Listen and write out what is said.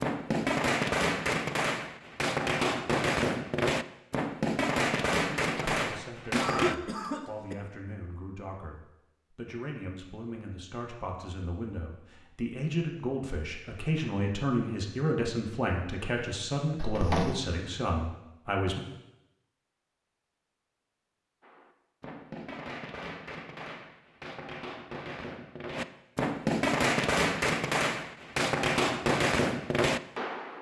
While the afternoon grew darker, the geraniums blooming in the starch boxes in the window, the aged goldfish occasionally turning his iridescent flame to catch a sudden glow of the setting sun. I was